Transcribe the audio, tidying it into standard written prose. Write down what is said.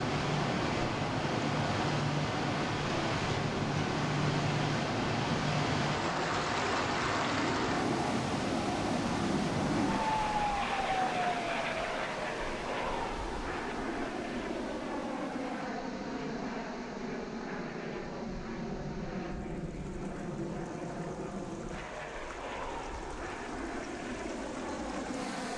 (no speech)